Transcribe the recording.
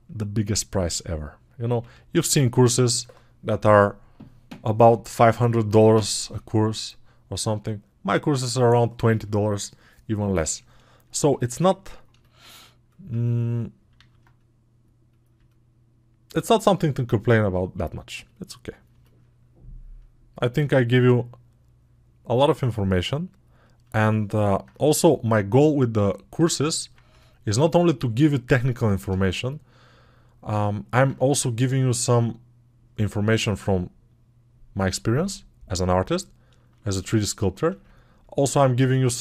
the biggest price ever. You know, you've seen courses that are about $500 a course or something. My courses are around $20, even less. So it's not something to complain about that much. It's okay. I think I give you a lot of information, and also my goal with the courses is not only to give you technical information. I'm also giving you some information from my experience as an artist, as a 3D sculptor. Also, I'm giving you